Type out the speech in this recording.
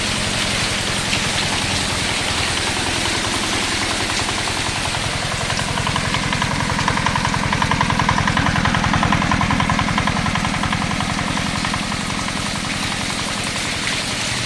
(no speech)